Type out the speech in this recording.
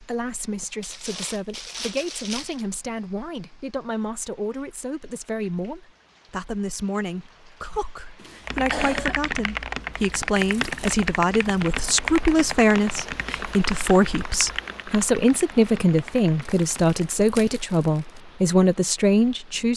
Alas, mistress, said the servant, the gates of Nottingham stand wide. Did not my master order it so but this very morn? That them this morning. Cook! And I'd quite forgotten, he explained as he divided them with scrupulous fairness into 4 heaps. How so insignificant a thing could have started so great a trouble is one of the strange, true